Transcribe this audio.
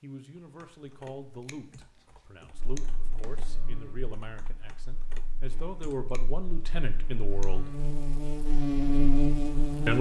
He was universally called the Lute, pronounced Lute, of course, in the real American accent, as though there were but one lieutenant in the world.